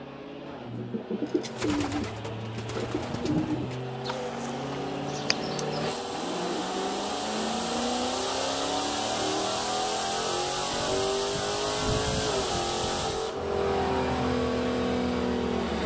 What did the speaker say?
(no speech)